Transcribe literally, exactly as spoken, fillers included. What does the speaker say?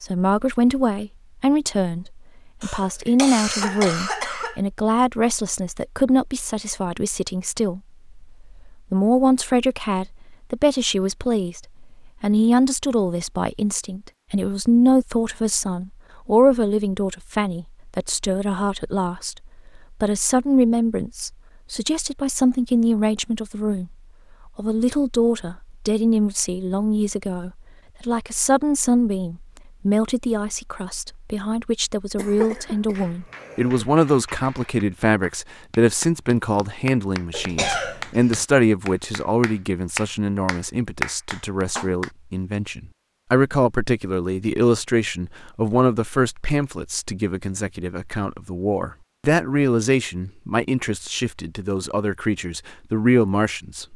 So Margaret went away and returned, and passed in and out of the room in a glad restlessness that could not be satisfied with sitting still. The more wants Frederick had, the better she was pleased, and he understood all this by instinct, and it was no thought of her son, or of her living daughter Fanny, that stirred her heart at last, but a sudden remembrance, suggested by something in the arrangement of the room, of a little daughter dead in infancy long years ago, that like a sudden sunbeam melted the icy crust behind which there was a real tender woman. It was one of those complicated fabrics that have since been called handling machines, and the study of which has already given such an enormous impetus to terrestrial invention. I recall particularly the illustration of one of the first pamphlets to give a consecutive account of the war. That realization, my interest shifted to those other creatures, the real Martians.